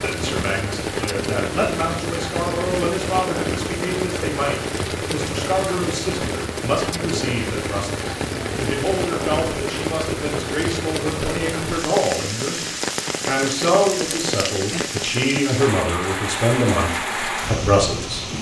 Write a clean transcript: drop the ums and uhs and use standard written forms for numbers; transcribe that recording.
Sir Magnus declared that let Mountjoy Scarborough and his father have misbehaved as they might, Mr. Scarborough's sister must be received as Russell. The beholder felt that she must have been as graceful as 28 years old, and so it was settled that she and her mother were to spend the month at Brussels.